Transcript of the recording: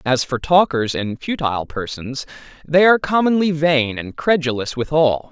As for talkers and futile persons, they are commonly vain and credulous withal.